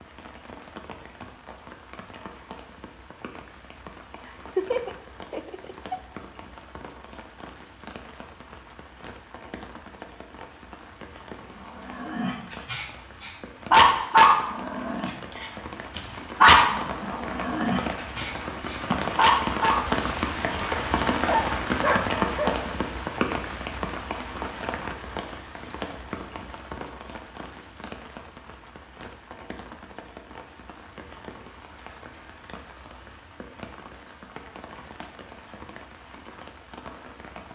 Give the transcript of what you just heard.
(no speech)